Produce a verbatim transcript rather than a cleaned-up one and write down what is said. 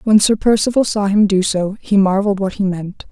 When Sir Percival saw him do so, he marvelled what he meant.